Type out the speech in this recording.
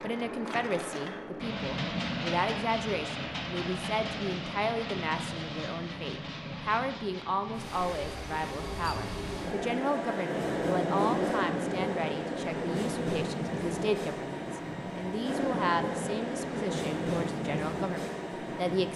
But in a confederacy, the people, without exaggeration, may be said to be entirely the masters of their own fate, power being almost always the rival of power. The general government will at all times stand ready to check the usurpations of the state governments, and these will have the same disposition towards the general government, that the